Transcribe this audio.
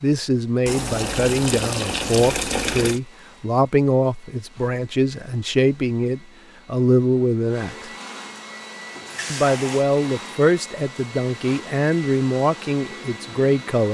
This is made by cutting down a forked tree, lopping off its branches and shaping it a little with an axe. By the well, look first at the donkey and, remarking its gray color,